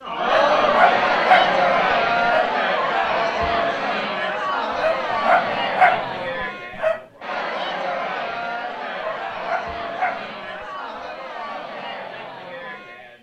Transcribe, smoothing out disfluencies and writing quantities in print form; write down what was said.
(no speech)